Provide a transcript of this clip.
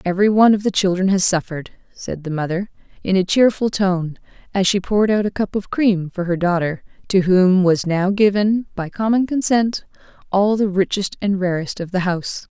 "Every one of the children has suffered," said the mother, in a cheerful tone, as she poured out a cup of cream for her daughter, to whom was now given, by common consent, all the richest and rarest of the house.